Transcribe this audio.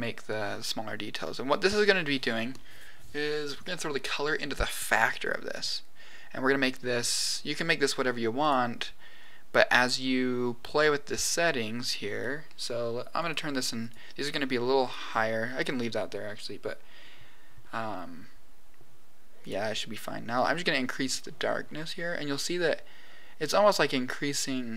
make the smaller details. And what this is going to be doing is we're going to throw the color into the factor of this. And we're going to make this, you can make this whatever you want, but as you play with the settings here, so I'm going to turn this in, these are going to be a little higher. I can leave that there actually, but yeah, it should be fine. Now I'm just going to increase the darkness here, and you'll see that it's almost like increasing